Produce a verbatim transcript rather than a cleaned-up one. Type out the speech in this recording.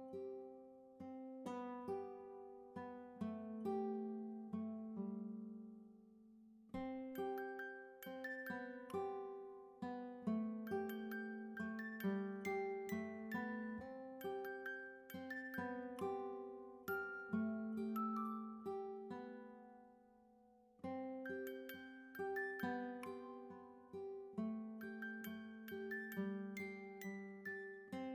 (no speech)